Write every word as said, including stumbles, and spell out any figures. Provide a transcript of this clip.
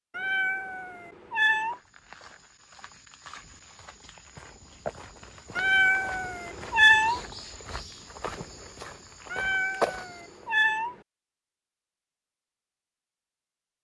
(no speech)